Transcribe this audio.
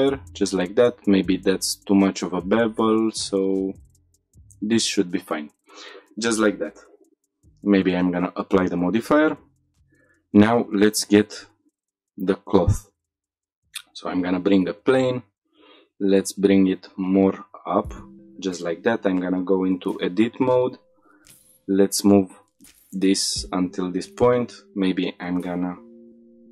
just like that. Maybe that's too much of a bevel, so this should be fine. Just like that. Maybe I'm gonna apply the modifier. Now let's get the cloth. So I'm gonna bring the plane. Let's bring it more up, just like that. I'm gonna go into edit mode. Let's move this until this point. Maybe I'm gonna